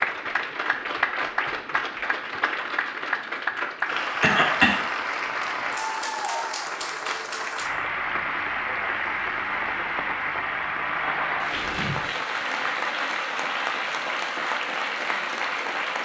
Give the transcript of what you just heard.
(no speech)